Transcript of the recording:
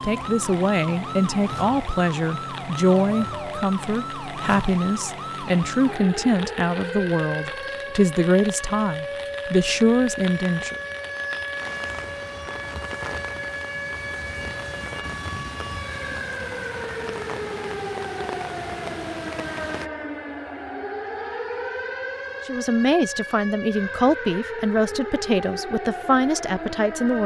Take this away and take all pleasure, joy, comfort, happiness, and true content out of the world. 'Tis the greatest tie, the surest indenture. She was amazed to find them eating cold beef and roasted potatoes with the finest appetites in the world.